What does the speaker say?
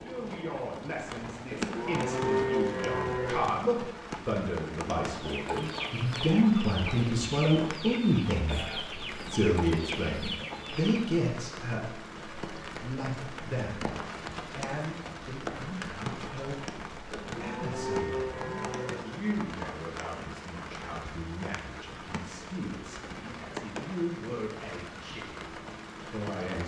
Do your lessons this innocent new young cub. Thunder the Vice Warden. The damn plant seems to swallow everything. Sylvie explained. They get like that. And they Amazon. You know about his new child who managed his skills. As if you were a chick. For I am